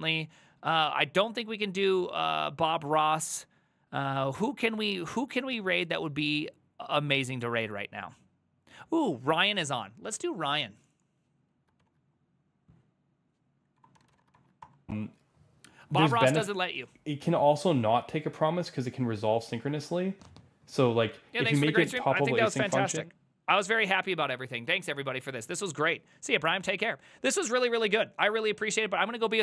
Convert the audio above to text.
certainly. I don't think we can do Bob Ross. Who can we raid that would be amazing to raid right now? Ooh, Ryan is on. Let's do Ryan. Bob Ross doesn't let you. It can also not take a promise because it can resolve synchronously. So like if you make it pop up async function. I was very happy about everything. Thanks everybody for this. This was great. See you, Brian. Take care. This was really, really good. I really appreciate it, but I'm going to go be